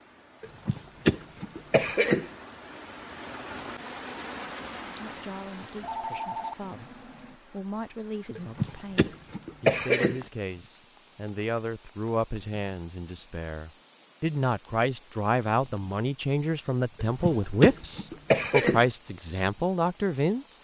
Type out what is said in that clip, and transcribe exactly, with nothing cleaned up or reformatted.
Jar on the deep cushion of his father, or might relieve his mother's pain. He stated his case, and the other threw up his hands in despair. Did not Christ drive out the money changers from the temple with whips? For Christ's example, Doctor Vince?